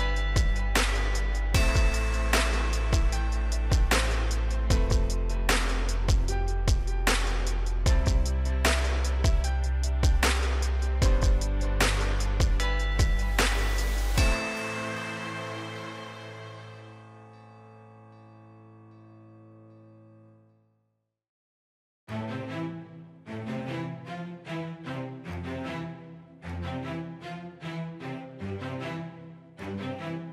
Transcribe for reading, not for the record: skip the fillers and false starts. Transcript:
(no speech)